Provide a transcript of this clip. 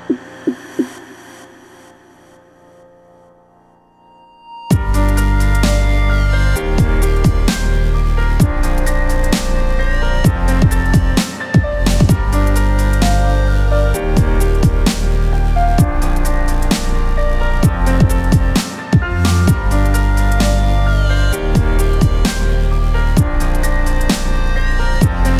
(no speech)